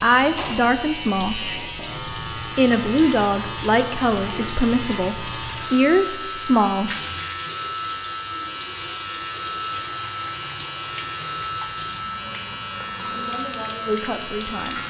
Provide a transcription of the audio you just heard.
Eyes dark and small. In a blue dog, light color is permissible. Ears small. Run the water, we cut 3 times.